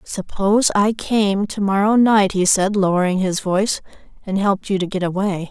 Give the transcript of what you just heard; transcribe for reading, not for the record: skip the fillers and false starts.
"Suppose I came tomorrow night," he said, lowering his voice, "and helped you to get away.